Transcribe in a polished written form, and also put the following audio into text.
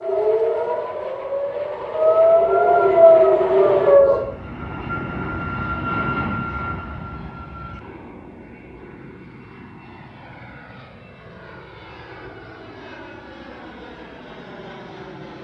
(no speech)